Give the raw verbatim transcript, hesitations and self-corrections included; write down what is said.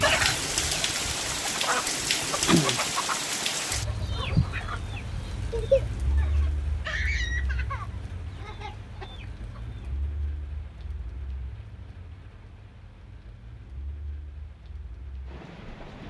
(no speech)